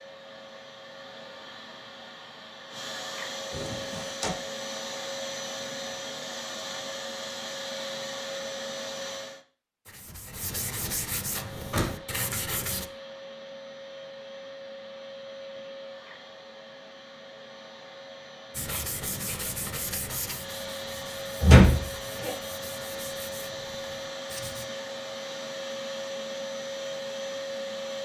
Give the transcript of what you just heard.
(no speech)